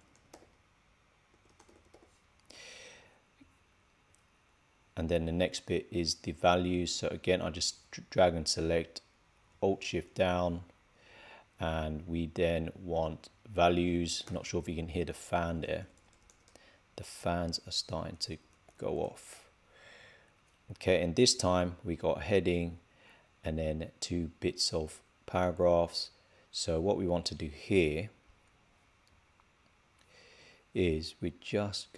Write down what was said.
And then the next bit is the values. So again, I just drag and select, Alt Shift down, and we then want values. Not sure if you can hear the fan there. The fans are starting to go off. Okay, and this time we got heading and then 2 bits of paragraphs. So what we want to do here is we're just